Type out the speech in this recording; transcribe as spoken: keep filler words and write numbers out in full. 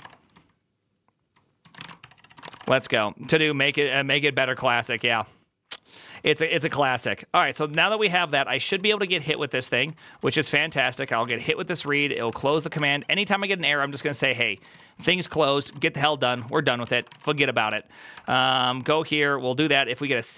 Let's go. To do make it uh, make it better classic. Yeah. It's a, it's a classic. All right, so now that we have that, I should be able to get hit with this thing, which is fantastic. I'll get hit with this read. It'll close the command. Anytime I get an error, I'm just going to say, hey, thing's closed. Get the hell done. We're done with it. Forget about it. Um, go here. We'll do that. If we get a